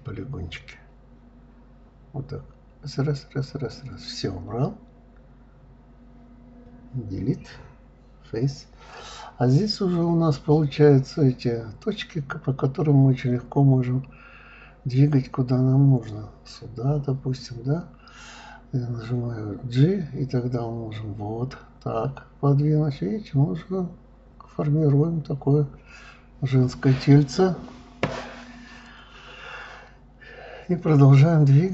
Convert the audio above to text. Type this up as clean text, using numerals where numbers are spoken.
полигончики. Вот так. Раз. Все убрал. Delete. Face. А здесь уже у нас получаются эти точки, по которым мы очень легко можем двигать куда нам нужно. Сюда, допустим, да. Я нажимаю G, и тогда мы можем вот так подвинуть. Видите, мы уже формируем такое женское тельце. И продолжаем двигать.